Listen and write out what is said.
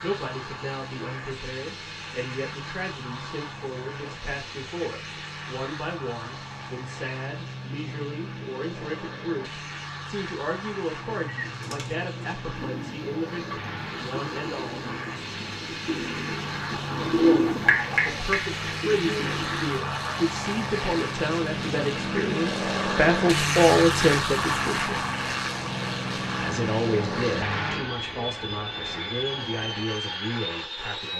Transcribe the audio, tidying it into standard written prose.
Nobody could now be unprepared, and yet the tragedy sent forward its task before us, one by one, when sad, leisurely, or in terrific groups, seemed to argue the lethargy like that of apoplexy in the victim, one and all. A perfect frenzy of fear which seized upon the town after that experience baffled all attempts at description. As it always did, too much false democracy ruined the ideals of real practical